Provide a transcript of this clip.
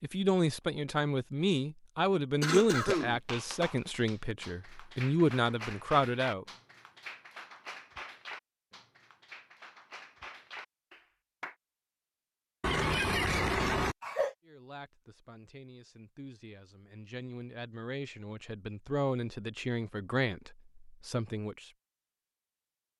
If you'd only spent your time with me, I would have been willing to act as second-string pitcher, and you would not have been crowded out. Cheer lacked the spontaneous enthusiasm and genuine admiration which had been thrown into the cheering for Grant, something which